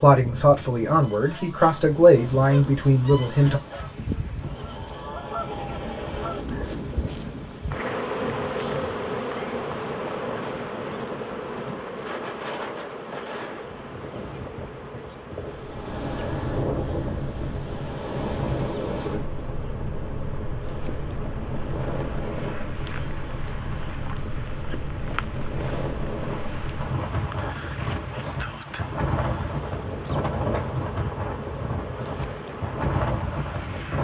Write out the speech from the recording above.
Plodding thoughtfully onward, he crossed a glade lying between Little Hinton.